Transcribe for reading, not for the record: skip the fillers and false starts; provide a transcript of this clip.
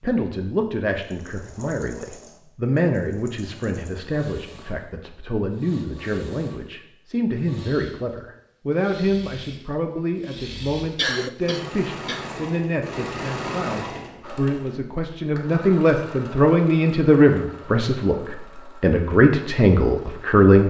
Pendleton looked at Ashton-Kirk admiringly. The manner in which his friend had established the fact that Spatola knew the German language seemed to him very clever. "Without him I should probably at this moment be a dead fish in the net that St. Cloud, for it was a question of nothing less than throwing me into the river." Expressive look, and a great tangle of curling